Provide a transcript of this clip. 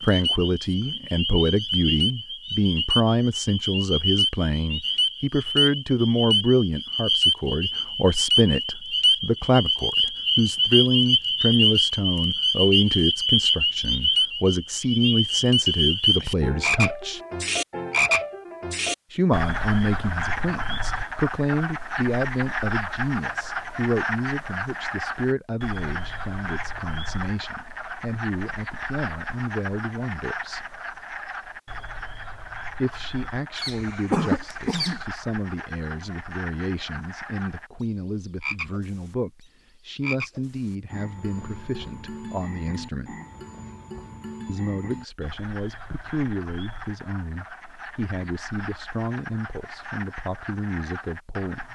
Tranquility and poetic beauty being prime essentials of his playing, he preferred to the more brilliant harpsichord or spinet the clavichord, whose thrilling, tremulous tone, owing to its construction, was exceedingly sensitive to the player's touch. Schumann, on making his acquaintance, proclaimed the advent of a genius who wrote music in which the spirit of the age found its consummation, and who, at the piano, unveiled wonders. If she actually did justice to some of the airs with variations in the Queen Elizabeth virginal book, she must indeed have been proficient on the instrument. His mode of expression was peculiarly his own. He had received a strong impulse from the popular music of Poland.